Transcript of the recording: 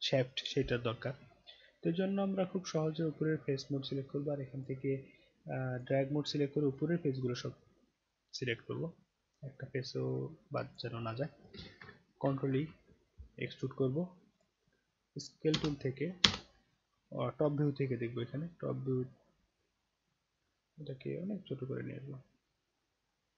Shaft সেটার দরকার। তো এর জন্য আমরা খুব সহজে উপরের ফেস মোড সিলেক্ট করবো আর এখান থেকে ড্র্যাগ মোড সিলেক্ট করে উপরের ফেসগুলো সব সিলেক্ট করব, একটা ফেসও বাদ যেন না যায়। কন্ট্রোল-ই এক্সট্রুড করব। স্কেল টুল থেকে টপ ভিউ থেকে দেখবো, এখানে টপ ভিউ এটাকে অনেক ছোট করে নিয়ে আসবো।